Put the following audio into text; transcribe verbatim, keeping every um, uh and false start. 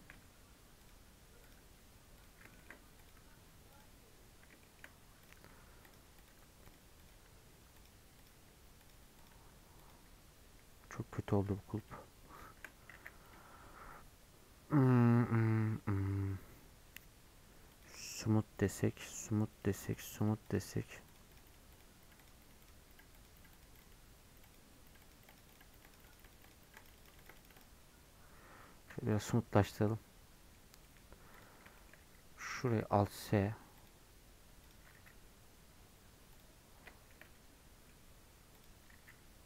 Çok kötü oldu bu kulp. Hmm, hmm, hmm. Sumut desek, sumut desek, sumut desek. Şöyle biraz smutlaştıralım. Şurayı alt S.